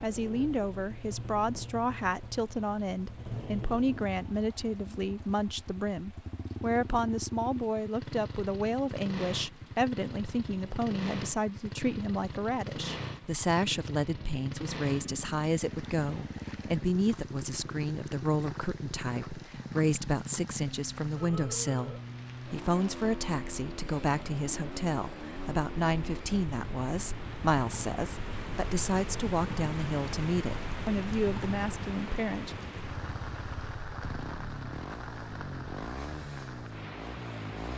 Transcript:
As he leaned over, his broad straw hat tilted on end, and Pony Grant meditatively munched the brim; whereupon the small boy looked up with a wail of anguish, evidently thinking the pony had decided to treat him like a radish. The sash of leaded panes was raised as high as it would go, and beneath it was a screen of the roller curtain type, raised about 6 inches from the window sill. He phones for a taxi to go back to his hotel, about 9:15 that was, Miles says, but decides to walk down the hill to meet it. Point of view of the masculine parent.